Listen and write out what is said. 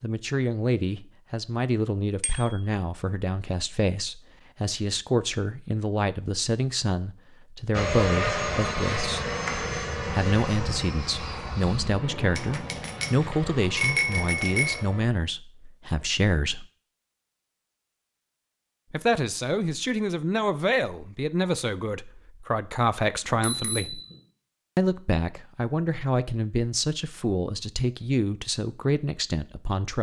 The mature young lady has mighty little need of powder now for her downcast face, as he escorts her in the light of the setting sun to their abode of bliss. Have no antecedents, no established character, no cultivation, no ideas, no manners. Have shares. If that is so, his shooting is of no avail, be it never so good, cried Carfax triumphantly. I look back, I wonder how I can have been such a fool as to take you to so great an extent upon trust.